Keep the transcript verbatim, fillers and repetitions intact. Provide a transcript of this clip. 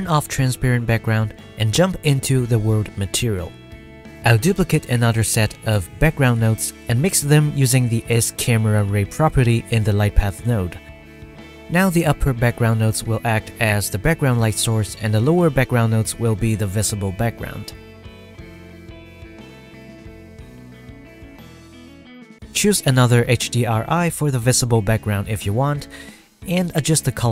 off transparent background and jump into the world material. I'll duplicate another set of background nodes and mix them using the S Camera Ray property in the light path node. Now the upper background nodes will act as the background light source and the lower background nodes will be the visible background. Choose another H D R I for the visible background if you want, and adjust the color